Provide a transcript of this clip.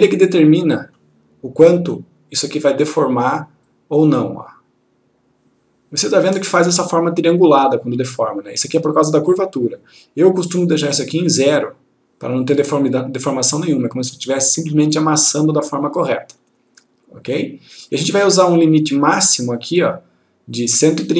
O que determina o quanto isso aqui vai deformar ou não? Ó. Você está vendo que faz essa forma triangulada quando deforma, né? Isso aqui é por causa da curvatura. Eu costumo deixar isso aqui em 0, para não ter deformação nenhuma. É como se eu estivesse simplesmente amassando da forma correta. Ok? E a gente vai usar um limite máximo aqui, ó, de 130.